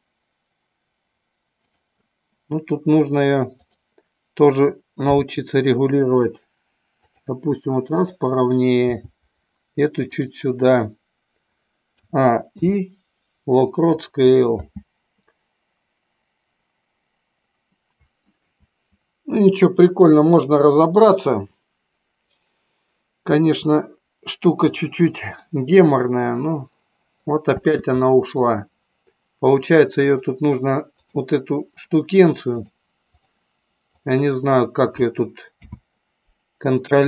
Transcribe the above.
Ну, тут нужно ее тоже научиться регулировать. Допустим, вот раз поровнее, эту чуть сюда. И Lockrod Scale. Ну, ничего, прикольно, можно разобраться. Конечно, штука чуть-чуть геморная, но вот опять она ушла. Получается, ее тут нужно, вот эту штукенцию, я не знаю, как ее тут контролировать.